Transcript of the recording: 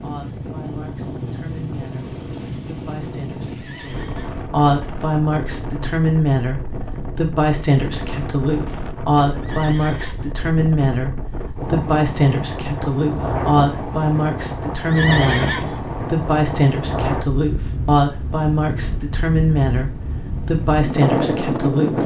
Awed by Mark's determined manner, the bystanders kept aloof. Awed by Mark's determined manner, the bystanders kept aloof. Awed by Mark's determined manner, the bystanders kept aloof. Awed by Mark's determined manner, the bystanders kept aloof. Awed by Mark's determined manner, the bystanders kept aloof.